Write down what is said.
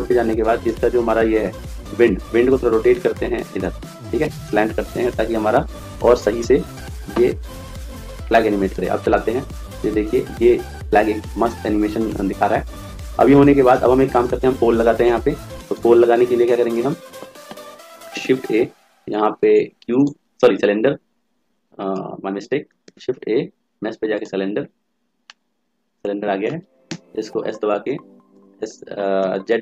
के जाने के बाद इसका जो हमारा ये है विंड को थोड़ा रोटेट करते हैं इधर, ठीक है, स्लैंट करते हैं ताकि हमारा और सही से ये फ्लैग एनिमेट करे। अब चलाते हैं, ये देखिए ये फ्लैग एक मस्त एनिमेशन दिखा रहा है। अभी होने के बाद अब हम एक काम करते हैं, हम पोल लगाते हैं यहाँ पे। तो पोल लगाने के लिए क्या करेंगे हम, शिफ्ट ए, यहाँ पे cylinder, my mistake, shift A, mash पे जाके सिलेंडर आ गया है, इसको एस दबा के जेड